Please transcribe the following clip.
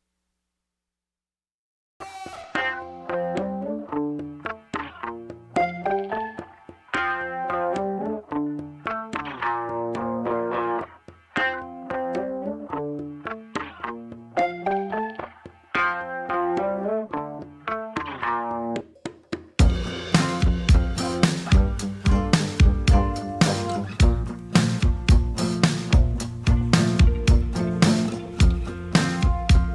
(no speech)